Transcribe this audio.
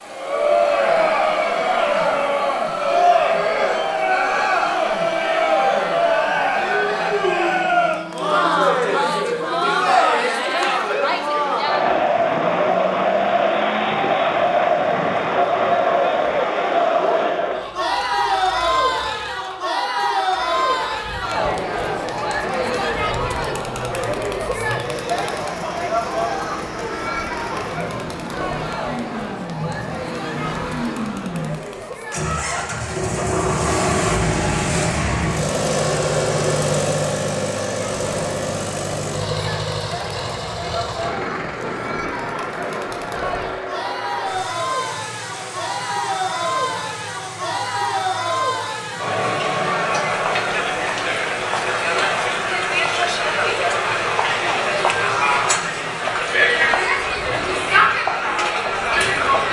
(no speech)